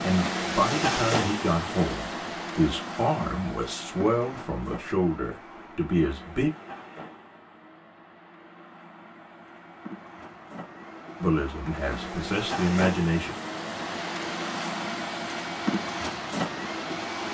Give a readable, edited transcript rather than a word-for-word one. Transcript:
and by the time he got home, his arm was swelled from the shoulder to be as big has possessed the imagination.